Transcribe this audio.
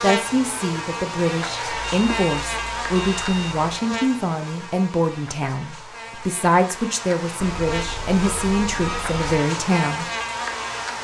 Thus you see that the British, in force, were between Washington's army and Bordentown, besides which there were some British and Hessian troops in the very town.